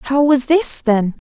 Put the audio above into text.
How was this then?